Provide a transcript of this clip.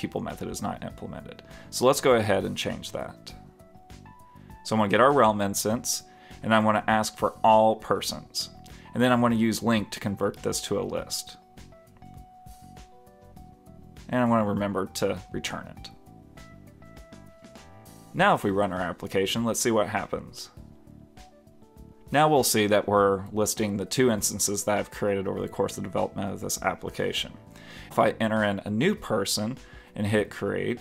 people method is not implemented. So let's go ahead and change that. So I'm going to get our realm instance, and I'm going to ask for all persons. And then I'm going to use link to convert this to a list. And I'm going to remember to return it. Now if we run our application, let's see what happens. Now we'll see that we're listing the 2 instances that I've created over the course of development of this application. If I enter in a new person and hit create,